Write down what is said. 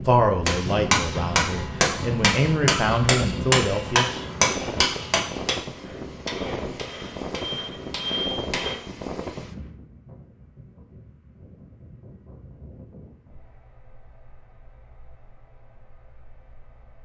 sorrow lay lightly around her, and when Amory found her in Philadelphia,